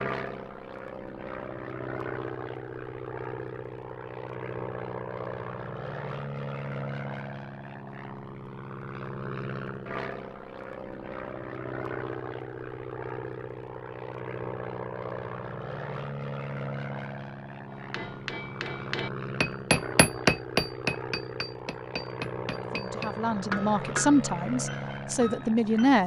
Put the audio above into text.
Land in the market sometimes, so that the millionaire